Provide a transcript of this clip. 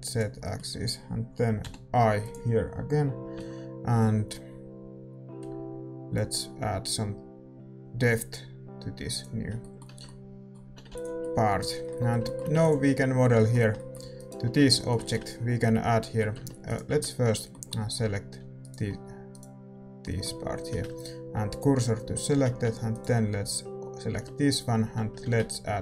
z-axis, and then I here again, and let's add some depth to this new part. And now we can model here to this object. We can add here, let's first select this part here and cursor to selected, and then let's select this one and let's add